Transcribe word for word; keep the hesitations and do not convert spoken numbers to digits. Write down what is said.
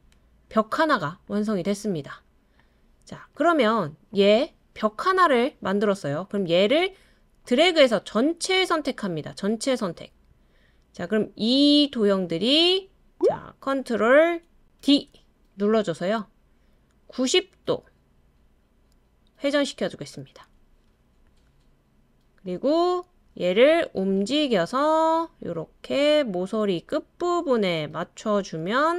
벽 하나가 완성이 됐습니다. 자, 그러면 얘 벽 하나를 만들었어요. 그럼 얘를 드래그해서 전체 선택합니다. 전체 선택. 자, 그럼 이 도형들이 자, 컨트롤 디 눌러줘서요. 구십 도 회전시켜 주겠습니다. 그리고 얘를 움직여서 이렇게 모서리 끝부분에 맞춰주면